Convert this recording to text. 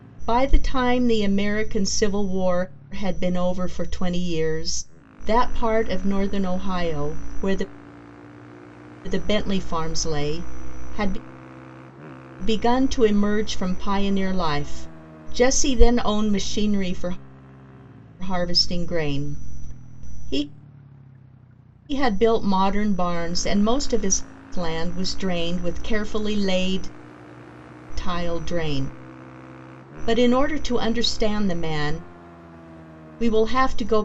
By the time the American Civil War had been over for 20 years, that part of northern Ohio where the Bentley farms lay had begun to emerge from pioneer life. Jesse then owned machinery for harvesting grain. He had built modern barns, and most of his land was drained with carefully laid tile drain. But in order to understand the man, we will have to go